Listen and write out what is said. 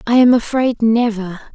I am afraid never.